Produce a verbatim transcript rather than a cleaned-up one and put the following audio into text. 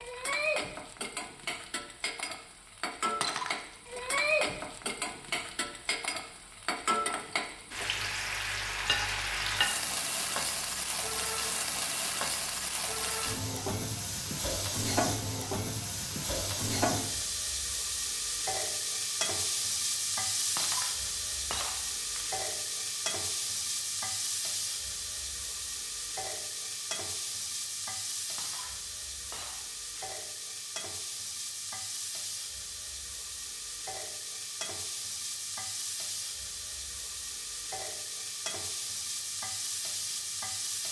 (no speech)